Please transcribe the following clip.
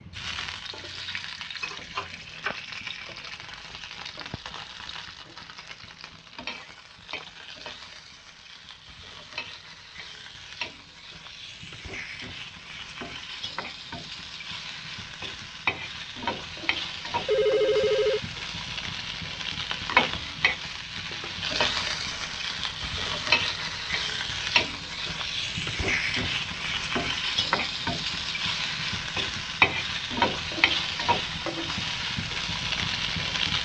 (no speech)